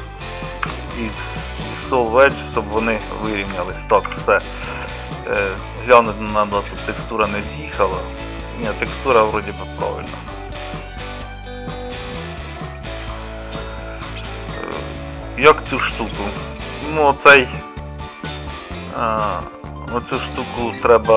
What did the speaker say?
і wedge, щоб вони вирівнялись. Так, все. Глянути треба, тут текстура не з'їхала. Ні, текстура вроді би правильна. Як цю штуку? Ну, оцю штуку треба